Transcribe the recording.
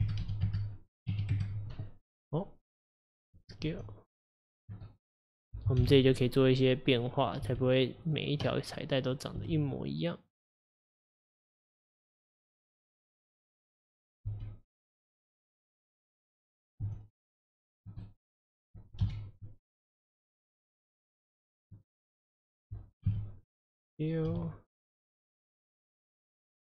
skill 我们这里就可以做一些变化，才不会每一条彩带都长得一模一样。